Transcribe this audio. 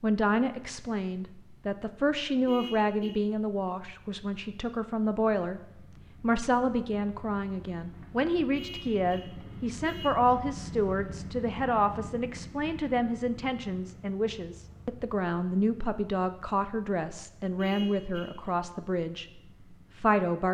when Dinah explained that the first she knew of Raggedy being in the wash was when she took her from the boiler, Marcella began crying again. When he reached Kiev, he sent for all his stewards to the head office and explained to them his intentions and wishes. At the ground, the new puppy dog caught her dress and ran with her across the bridge. Fido barked